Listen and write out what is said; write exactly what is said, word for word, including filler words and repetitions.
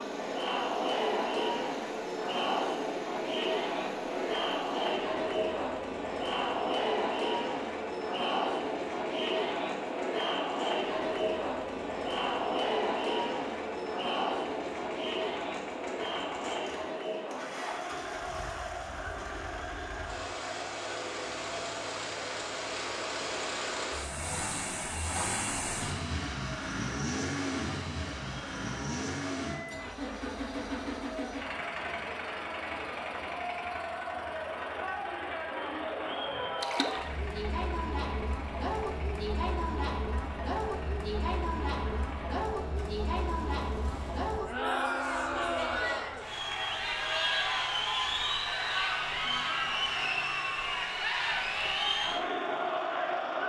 (no speech)